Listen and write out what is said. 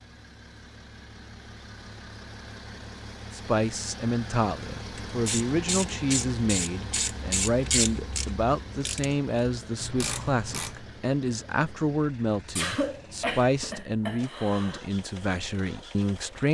spice Emmentaler, where the original cheese is made and ripened about the same as the Swiss classic, and is afterward melted, spiced, and reformed into vacherie, being strained